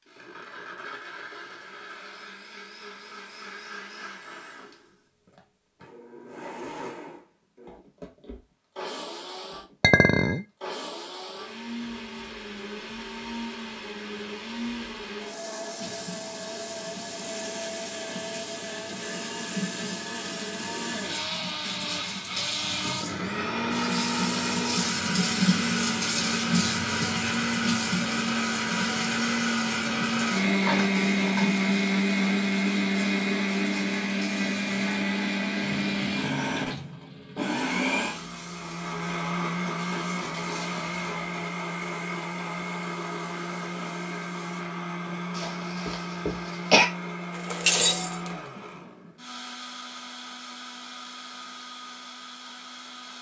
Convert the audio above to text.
(no speech)